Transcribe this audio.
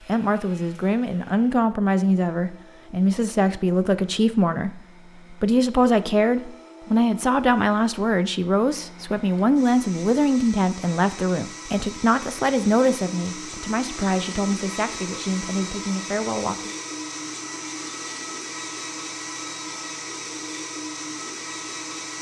Aunt Martha was as grim and uncompromising as ever, and Mrs. Saxby looked like a chief mourner. But do you suppose I cared? When I had sobbed out my last words, she rose, swept me one glance of withering contempt, and left the room, and took not the slightest notice of me. But to my surprise, she told Mrs. Saxby that she intended taking a farewell walk.